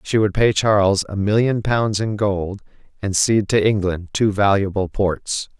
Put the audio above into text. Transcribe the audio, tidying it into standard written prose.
She would pay Charles £1 million in gold and cede to England 2 valuable ports.